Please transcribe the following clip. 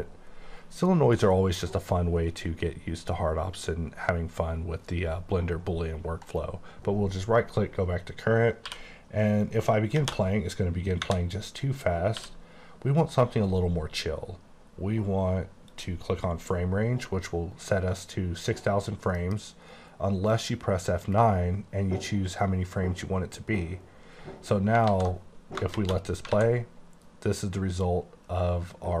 Solenoids are always just a fun way to get used to hard ops and having fun with the Blender Boolean workflow. But we'll just right click, go back to current, and if I begin playing, it's going to begin playing just too fast. We want something a little more chill. We want to click on frame range, which will set us to 6,000 frames unless you press F9 and you choose how many frames you want it to be. So now if we let this play, this is the result of our